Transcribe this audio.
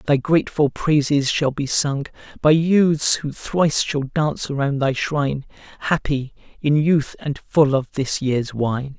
Thy grateful praises shall be sung by youths who thrice shall dance around thy shrine, happy in youth and full of this year's wine.